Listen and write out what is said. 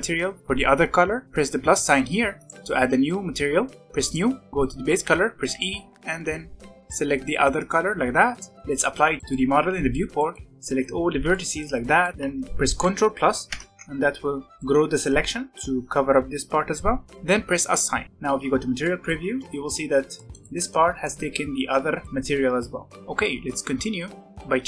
material for the other color, press the plus sign here. To add a new material, press new, go to the base color, press E, and then select the other color like that. Let's apply it to the model in the viewport. Select all the vertices like that, then press Ctrl plus, and that will grow the selection to cover up this part as well. Then press assign. Now if you go to material preview, you will see that this part has taken the other material as well. Okay, let's continue by